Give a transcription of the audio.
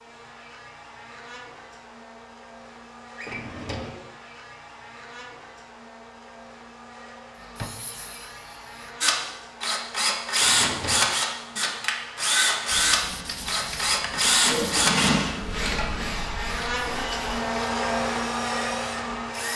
(no speech)